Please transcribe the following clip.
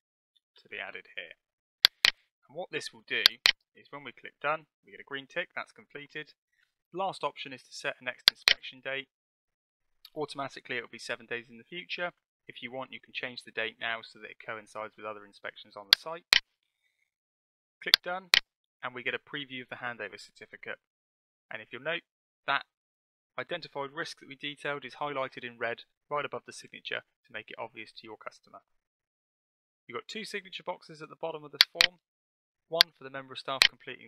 to be added here. And what this will do is when we click done, we get a green tick, that's completed. Last option is to set a next inspection date. Automatically it will be 7 days in the future. If you want, you can change the date now so that it coincides with other inspections on the site. Click done, and we get a preview of the handover certificate. And if you'll note, that identified risk that we detailed is highlighted in red right above the signature to make it obvious to your customer. You've got 2 signature boxes at the bottom of the form, one for the member of staff completing